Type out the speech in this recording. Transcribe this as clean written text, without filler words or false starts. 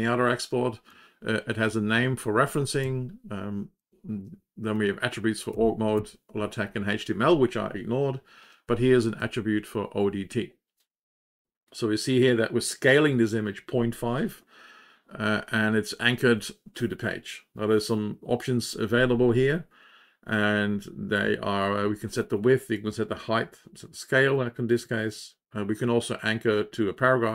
the other export, it has a name for referencing. Then we have attributes for org mode, LaTeX, and HTML, which I ignored. But here's an attribute for ODT. So we see here that we're scaling this image 0.5, and it's anchored to the page. Now there's some options available here, and they are, we can set the width, you can set the height, set the scale, like in this case. We can also anchor to a paragraph.